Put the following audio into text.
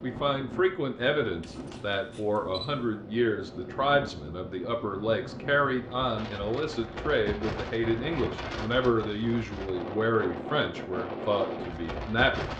We find frequent evidence that for 100 years the tribesmen of the Upper Lakes carried on an illicit trade with the hated English, whenever the usually wary French were thought to be napping.